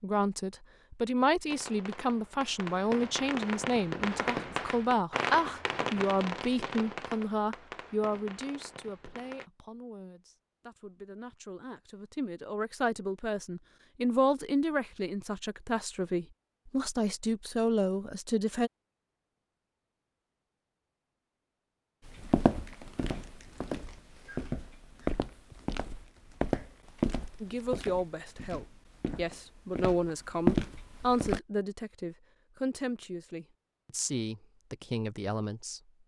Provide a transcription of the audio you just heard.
Granted, but he might easily become the fashion by only changing his name into that of Colbert. Ah! You are beaten, Conrad. You are reduced to a play upon words. That would be the natural act of a timid or excitable person, involved indirectly in such a catastrophe. Must I stoop so low as to defend? Give us your best help. Yes, but no one has come, answered the detective, contemptuously. Let's see, the king of the elements.